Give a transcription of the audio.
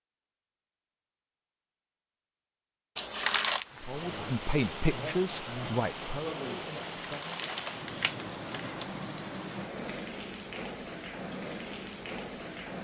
And paint pictures, write poetry.